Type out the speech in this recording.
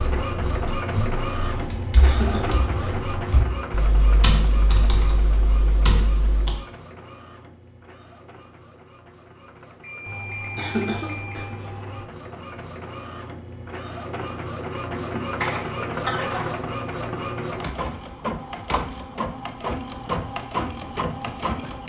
(no speech)